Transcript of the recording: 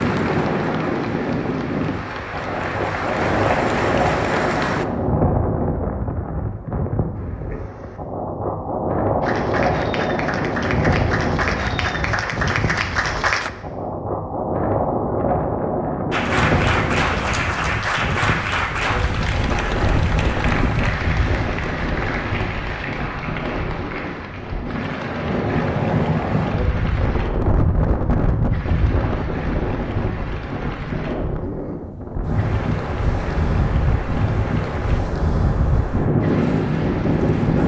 (no speech)